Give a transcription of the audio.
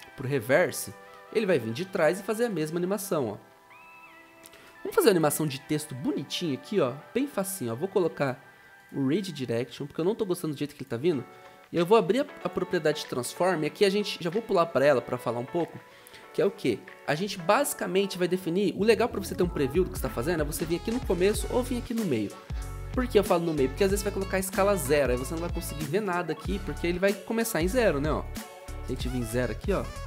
pro reverse, ele vai vir de trás e fazer a mesma animação, ó. Vamos fazer uma animação de texto bonitinha aqui, ó, bem facinho, ó. Vou colocar o Read Direction, porque eu não tô gostando do jeito que ele tá vindo. E eu vou abrir a propriedade Transform, e aqui a gente, já vou pular para ela para falar um pouco, que é o que? A gente basicamente vai definir, o legal para você ter um preview do que você está fazendo é você vir aqui no começo ou vir aqui no meio. Por que eu falo no meio? Porque às vezes você vai colocar a escala 0, aí você não vai conseguir ver nada aqui, porque ele vai começar em 0, né, ó. Se a gente vir 0 aqui, ó,